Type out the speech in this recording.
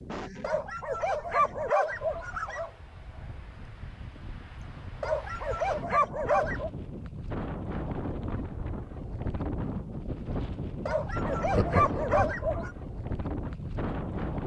(no speech)